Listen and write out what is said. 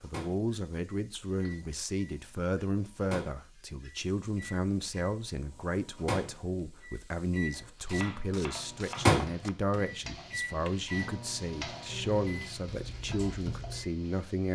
The walls of Edred's room receded further and further, till the children found themselves in a great white hall with avenues of tall pillars stretching in every direction as far as you could see, shone so that the children could see nothing else.